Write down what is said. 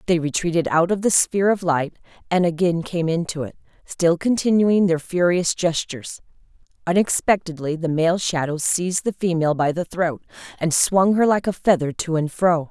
They retreated out of the sphere of light and again came into it, still continuing their furious gestures. Unexpectedly, the male shadow seized the female by the throat and swung her like a feather to and fro.